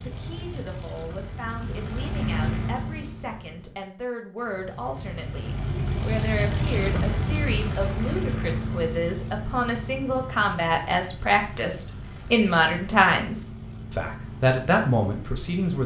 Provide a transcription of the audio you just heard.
The key to the whole was found in leaving out every second and third word alternately, where there appeared a series of ludicrous quizzes upon a single combat as practiced in modern times. Fact that at that moment proceedings were